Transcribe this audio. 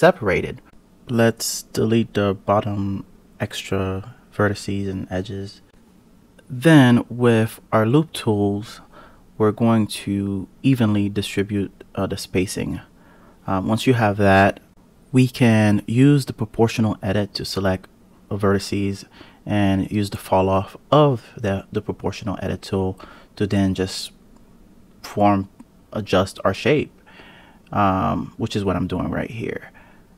separated. Let's delete the bottom extra vertices and edges. Then with our loop tools, we're going to evenly distribute the spacing. Once you have that, we can use the proportional edit to select vertices and use the fall off of the proportional edit tool to then just adjust our shape, which is what I'm doing right here.